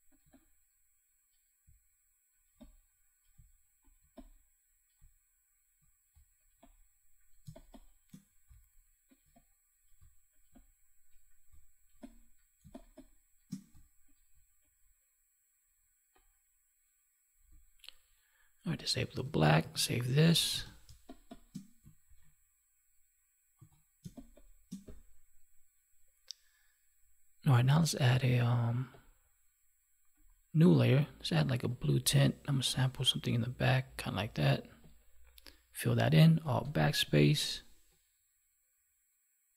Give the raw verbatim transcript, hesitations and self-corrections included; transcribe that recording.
I disable the black, save this. All right, now let's add a um, new layer. Let's add like a blue tint. I'm gonna sample something in the back, kind of like that. Fill that in, Alt backspace.